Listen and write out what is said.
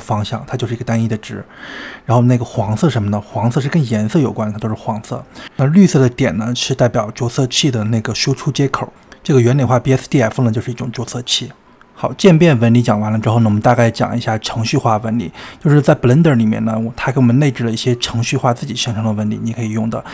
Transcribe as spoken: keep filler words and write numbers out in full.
方向，它就是一个单一的值。然后那个黄色什么呢？黄色是跟颜色有关的，它都是黄色。那绿色的点呢，是代表着色器的那个输出接口。这个圆点化 B S D F 呢，就是一种着色器。好，渐变纹理讲完了之后呢，我们大概讲一下程序化纹理。就是在 Blender 里面呢，它给我们内置了一些程序化自己生成的纹理，你可以用的。